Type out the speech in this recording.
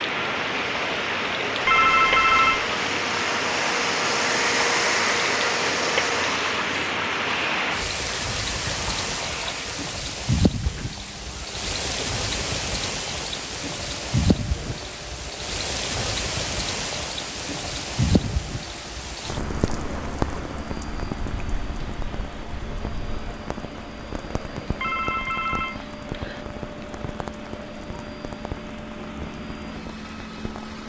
(no speech)